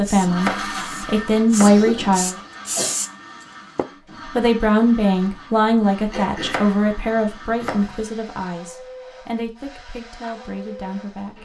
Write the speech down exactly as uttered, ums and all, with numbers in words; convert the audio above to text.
The family, a thin, wiry child, with a brown bang lying like a thatch over a pair of bright, inquisitive eyes, and a thick pigtail braided down her back.